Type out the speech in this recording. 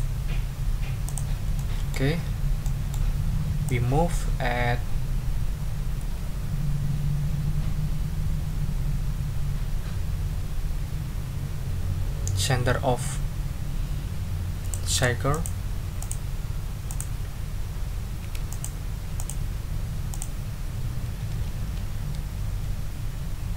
Okay, we move at center of circle.